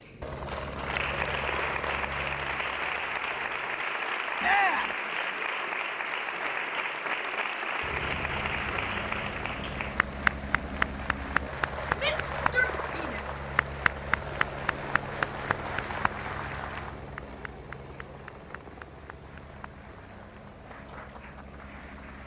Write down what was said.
(no speech)